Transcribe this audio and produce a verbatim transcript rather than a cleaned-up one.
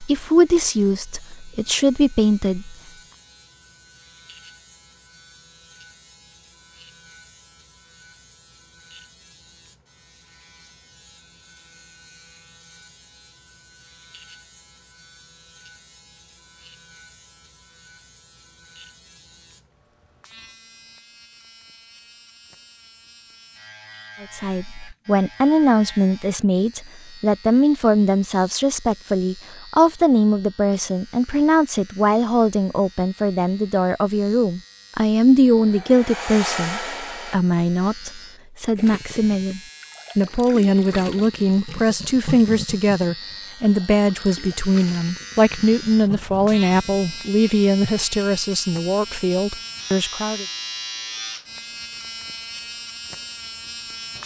If wood is used, it should be painted. Outside. When an announcement is made, let them inform themselves respectfully of the name of the person and pronounce it while holding open for them the door of your room. I am the only guilty person, am I not? Said Maximilian. Napoleon, without looking, pressed two fingers together, and the badge was between them. Like Newton and the falling apple, Levy and the hysteresis in the warp field, there's crowded.